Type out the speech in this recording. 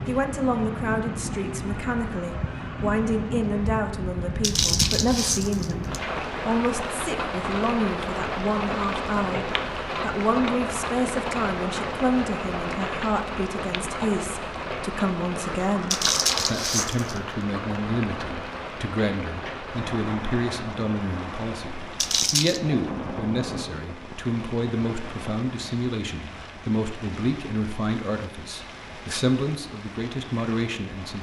He went along the crowded streets mechanically, winding in and out among the people, but never seeing them, almost sick with longing for that 1/2 hour, that one brief space of time when she clung to him and her heart beat against his, to come once again. That's her temper to magnanimity, to grandeur, and to an imperious and domineering policy. He yet knew, when necessary, to employ the most profound dissimulation, the most oblique and refined artifice, the semblance of the greatest moderation and